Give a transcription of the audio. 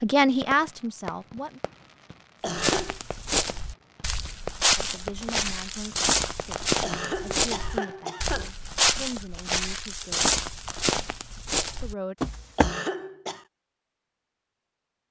Again, he asked himself, what... the vision of Magdalen's face, as he had seen it that day, crimsoning beneath his gaze. The road...